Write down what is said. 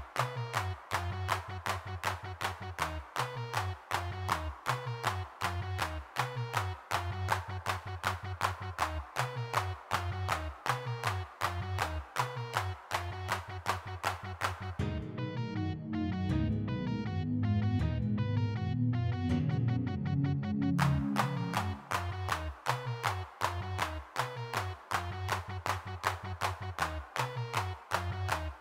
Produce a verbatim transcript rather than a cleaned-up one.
(no speech)